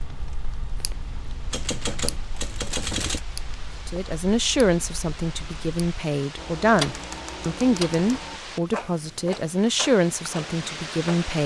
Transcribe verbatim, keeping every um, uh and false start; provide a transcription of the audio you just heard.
it as an assurance of something to be given, paid, or done. Something given or deposited as an assurance of something to be given, paid.